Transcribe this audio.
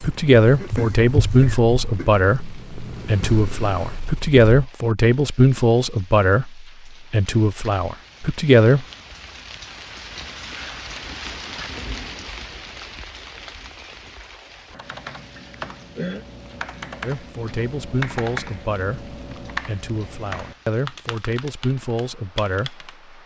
Cook together 4 tablespoonfuls of butter and 2 of flour. Cook together 4 tablespoonfuls of butter and 2 of flour. Cook together 4 tablespoonfuls of butter and 2 of flour. Together 4 tablespoonfuls of butter